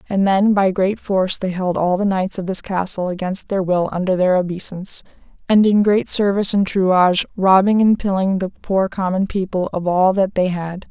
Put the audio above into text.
And then by great force they held all the knights of this castle against their will under their obeisance, and in great service and truage, robbing and pilling the poor common people of all that they had.